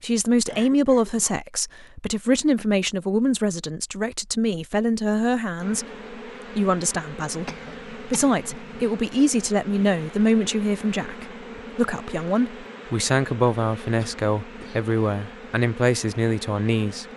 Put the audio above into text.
She is the most amiable of her sex, but if written information of a woman's residence directed to me fell into her hands... You understand, Basil. Besides, it will be easy to let me know the moment you hear from Jack. Look up, young one. We sank above our finnesko everywhere, and in places nearly to our knees.